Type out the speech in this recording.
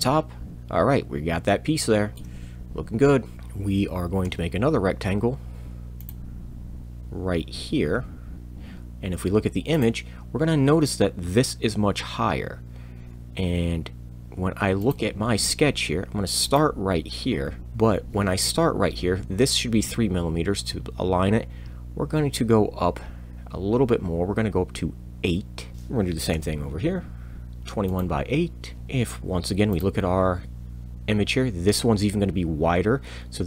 top. All right, we got that piece there. Looking good. We are going to make another rectangle right here. And if we look at the image, we're going to notice that this is much higher. And when I look at my sketch here, I'm going to start right here. But when I start right here, this should be 3 millimeters to align it. We're going to go up a little bit more. We're going to go up to 8. We're going to do the same thing over here. 21 by 8. If once again we look at our image here, this one's even going to be wider. So